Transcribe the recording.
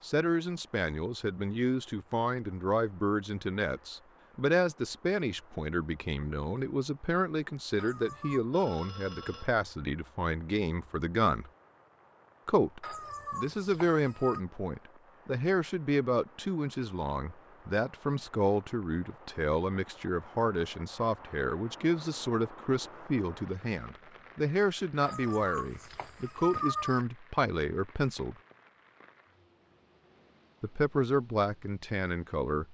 Setters and spaniels had been used to find and drive birds into nets, but as the Spanish pointer became known, it was apparently considered that he alone had the capacity to find game for the gun. Coat. This is a very important point. The hair should be about 2 inches long, that from skull to root of tail a mixture of hardish and soft hair, which gives a sort of crisp feel to the hand. The hair should not be wiry. The coat is termed pilé or penciled. The peppers are black and tan in color,